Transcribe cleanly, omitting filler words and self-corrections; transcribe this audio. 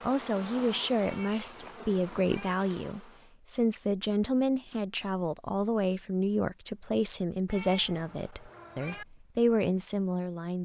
Also, he was sure it must be of great value, since the gentleman had traveled all the way from New York to place him in possession of it. They were in similar lines.